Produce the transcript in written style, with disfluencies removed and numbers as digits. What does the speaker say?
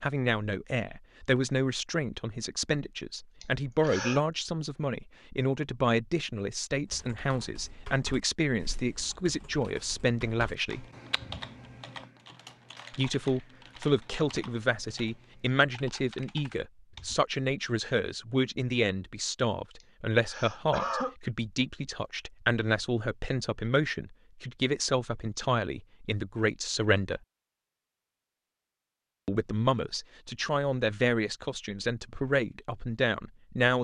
Having now no heir, there was no restraint on his expenditures, and he borrowed large sums of money in order to buy additional estates and houses and to experience the exquisite joy of spending lavishly. Beautiful, full of Celtic vivacity, imaginative and eager, such a nature as hers would in the end be starved unless her heart could be deeply touched and unless all her pent-up emotion could give itself up entirely in the great surrender. With the mummers to try on their various costumes and to parade up and down, now